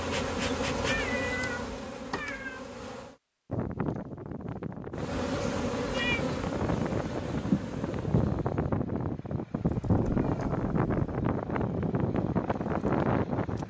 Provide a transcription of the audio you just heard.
(no speech)